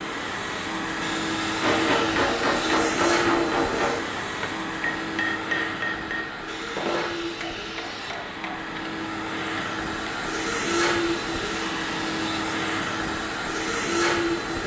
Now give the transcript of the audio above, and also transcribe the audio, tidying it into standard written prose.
(no speech)